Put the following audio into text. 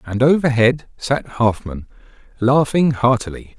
and overhead sat Halfman, laughing heartily.